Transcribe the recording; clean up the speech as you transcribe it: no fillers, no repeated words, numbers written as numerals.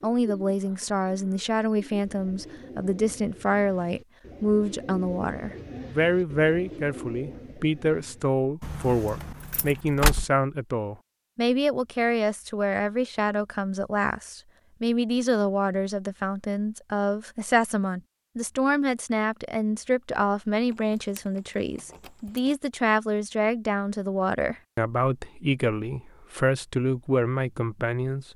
Only the blazing stars and the shadowy phantoms of the distant firelight moved on the water. Very, very carefully, Peter stole forward, making no sound at all. Maybe it will carry us to where every shadow comes at last. Maybe these are the waters of the fountains of Sassamon. The storm had snapped and stripped off many branches from the trees. These the travelers dragged down to the water. About eagerly, first to look where my companions